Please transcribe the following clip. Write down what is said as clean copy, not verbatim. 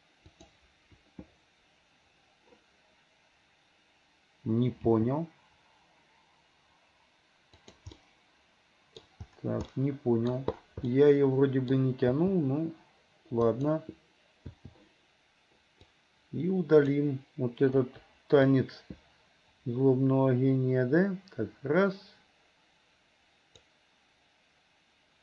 Не понял. Так, не понял. Я ее вроде бы не тянул, ну ладно. И удалим вот этот танец злобного гения, да? Так, раз.